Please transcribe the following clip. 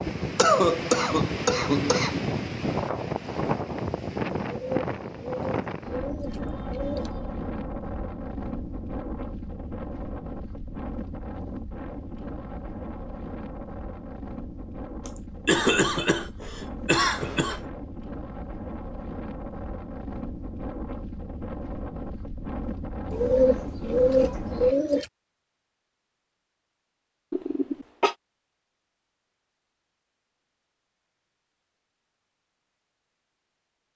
(no speech)